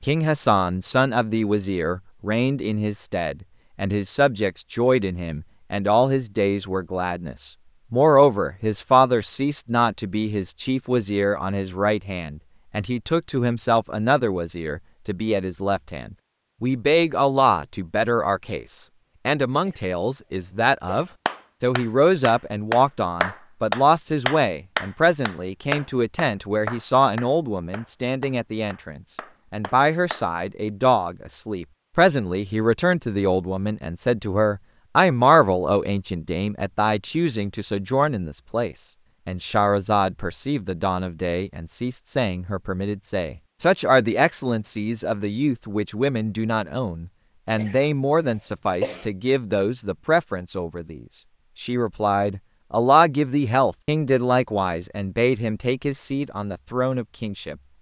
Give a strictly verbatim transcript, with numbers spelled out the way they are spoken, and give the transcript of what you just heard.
King Hassan, son of the Wazir, reigned in his stead, and his subjects joyed in him, and all his days were gladness. Moreover, his father ceased not to be his chief Wazir on his right hand, and he took to himself another Wazir to be at his left hand. We beg Allah to better our case. And among tales is that of, so he rose up and walked on, but lost his way, and presently came to a tent where he saw an old woman standing at the entrance, and by her side a dog asleep. Presently he returned to the old woman and said to her, I marvel, O ancient dame, at thy choosing to sojourn in this place. And Shahrazad perceived the dawn of day and ceased saying her permitted say. Such are the excellencies of the youth which women do not own, and they more than suffice to give those the preference over these. She replied, Allah give thee health. King did likewise and bade him take his seat on the throne of kingship,